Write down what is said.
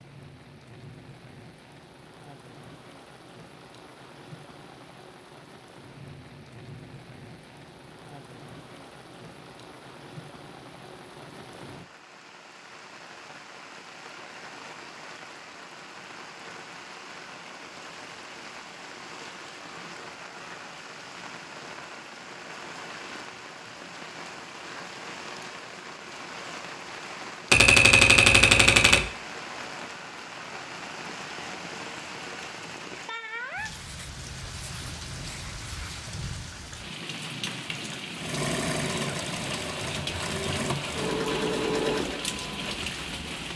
(no speech)